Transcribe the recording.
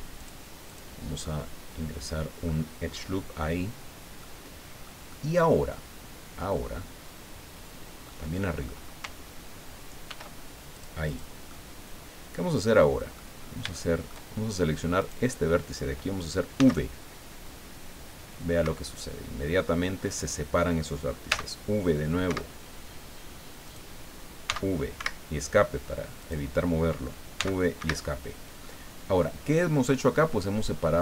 Vamos a ingresar un edge loop ahí. Y ahora, también arriba. Ahí. ¿Qué vamos a hacer ahora? Vamos a seleccionar este vértice de aquí. Vamos a hacer V. Vea lo que sucede. Inmediatamente se separan esos vértices. V de nuevo. V y escape para evitar moverlo. V y escape. Ahora, ¿qué hemos hecho acá? Pues hemos separado